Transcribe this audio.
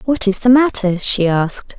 "What is the matter?" she asked.